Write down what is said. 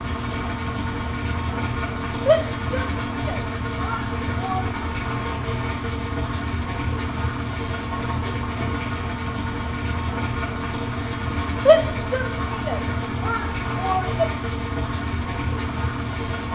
(no speech)